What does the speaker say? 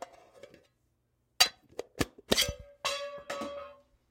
(no speech)